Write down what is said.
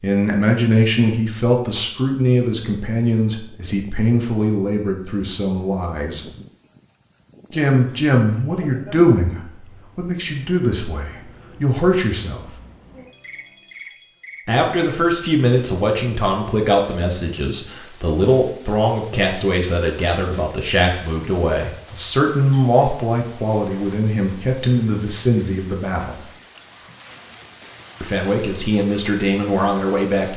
In imagination he felt the scrutiny of his companions as he painfully labored through some lies. Jim, what are you doing? What makes you do this way? You'll hurt yourself. After the first few minutes of watching Tom click out the messages, the little throng of castaways that had gathered about the shack moved away. A certain moth-like quality within him kept him in the vicinity of the battle. Fenwick, as he and Mr. Damon were on their way back